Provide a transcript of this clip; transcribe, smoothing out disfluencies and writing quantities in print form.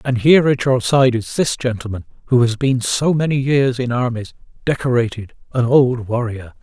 And here at your side is this gentleman, who has been so many years in armies, decorated, an old warrior.